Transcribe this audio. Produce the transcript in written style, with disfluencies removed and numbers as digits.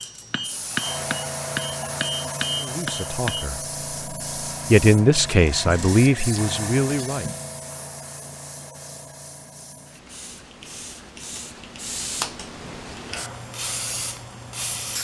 He's a talker. Yet in this case, I believe he was really right.